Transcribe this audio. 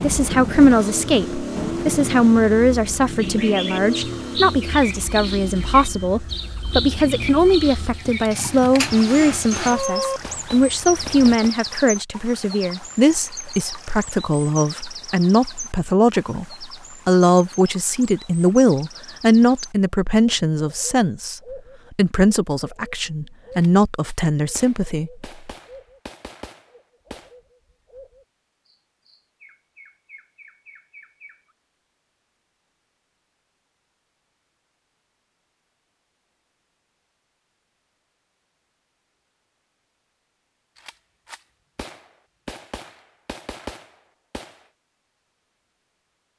This is how criminals escape. This is how murderers are suffered to be at large, not because discovery is impossible, but because it can only be effected by a slow and wearisome process in which so few men have courage to persevere. This is practical love, and not pathological. A love which is seated in the will, and not in the propensions of sense, in principles of action, and not of tender sympathy.